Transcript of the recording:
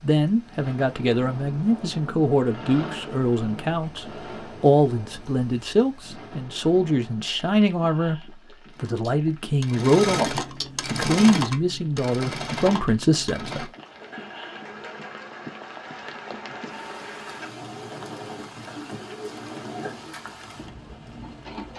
Then, having got together a magnificent cohort of dukes, earls, and counts, all in splendid silks, and soldiers in shining armor, the delighted king rode off to claim his missing daughter from Princess Zemsta.